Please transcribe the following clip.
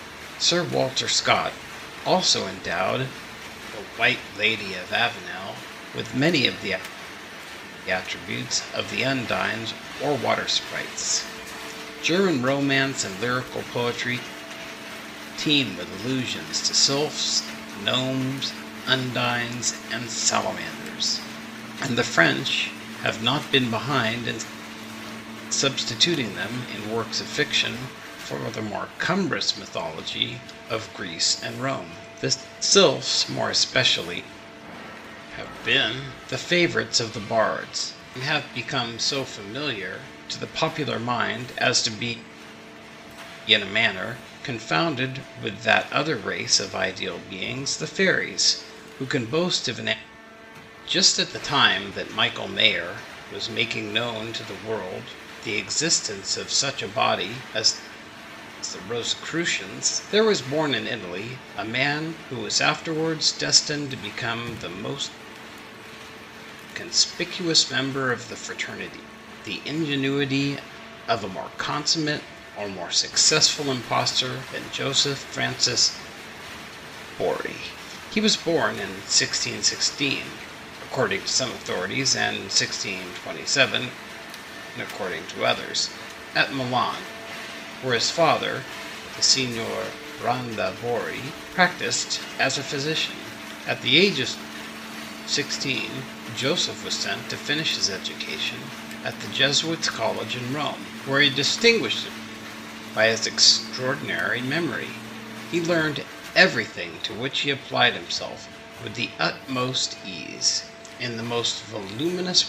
Sir Walter Scott also endowed the White Lady of Avenel with many of the attributes of the undines or water sprites. German romance and lyrical poetry teem with allusions to sylphs, gnomes, undines, and salamanders, and the French have not been behind in substituting them in works of fiction for the more cumbrous mythology of Greece and Rome. The sylphs, more especially, have been the favorites of the bards, and have become so familiar to the popular mind as to be, in a manner, confounded with that other race of ideal beings, the fairies, who can boast of an end. Just at the time that Michael Mayer was making known to the world the existence of such a body as the Rosicrucians, there was born in Italy a man who was afterwards destined to become the most conspicuous member of the fraternity. The ingenuity of a more consummate or more successful impostor than Joseph Francis Borri. He was born in 1616, according to some authorities, and 1627, according to others, at Milan, where his father, the Signor Brandavori, practiced as a physician. At the age of 16, Joseph was sent to finish his education at the Jesuits' college in Rome, where he distinguished himself by his extraordinary memory. He learned everything to which he applied himself with the utmost ease, in the most voluminous